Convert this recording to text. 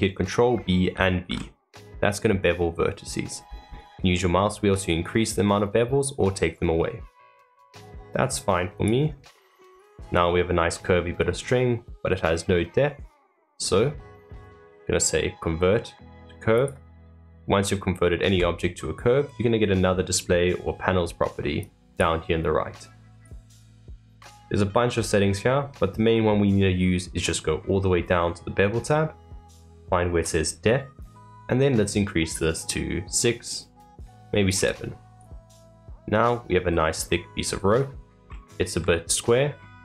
hit Control B and V. That's going to bevel vertices. You can use your mouse wheel to increase the amount of bevels or take them away. That's fine for me. Now we have a nice curvy bit of string, but it has no depth. So I'm going to say convert to curve. Once you've converted any object to a curve, you're going to get another display or panels property down here on the right. There's a bunch of settings here, but the main one we need to use is just go all the way down to the bevel tab, find where it says depth, and then let's increase this to 6, maybe 7. Now we have a nice thick piece of rope. It's a bit square,